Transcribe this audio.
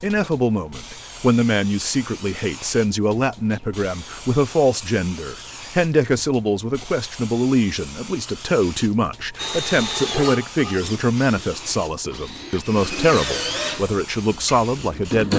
Ineffable moment, when the man you secretly hate sends you a Latin epigram with a false gender, hendecasyllables with a questionable elision, at least a toe too much, attempts at poetic figures which are manifest solecism, is the most terrible, whether it should look solid like a dead